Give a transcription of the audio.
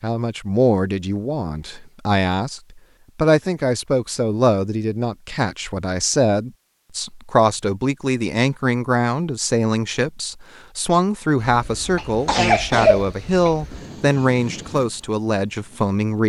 "How much more did you want?" I asked, but I think I spoke so low that he did not catch what I said. Crossed obliquely the anchoring ground of sailing ships, swung through half a circle in the shadow of a hill, then ranged close to a ledge of foaming reef.